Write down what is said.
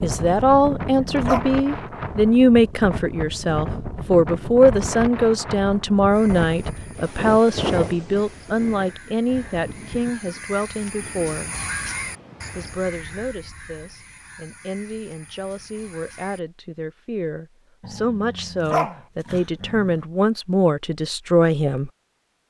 "Is that all?" answered the bee. "Then you may comfort yourself, for before the sun goes down tomorrow night, a palace shall be built unlike any that king has dwelt in before." His brothers noticed this, and envy and jealousy were added to their fear, so much so that they determined once more to destroy him.